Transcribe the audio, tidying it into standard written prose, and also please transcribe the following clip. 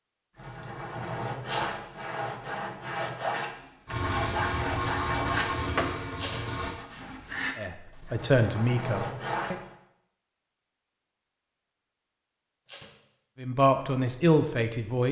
I turned to Miko. Embarked on this ill-fated voyage